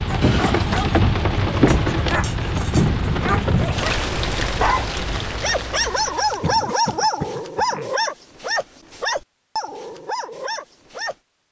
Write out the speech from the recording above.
(no speech)